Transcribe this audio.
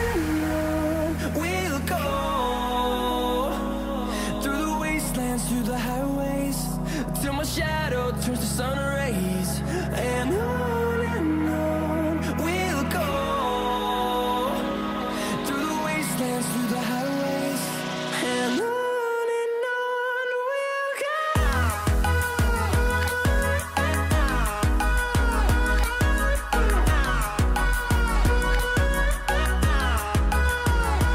We'll go through the wastelands, through the highways, till my shadow turns to sun rays. And on we'll go through the wastelands, through the highways, and on we'll go.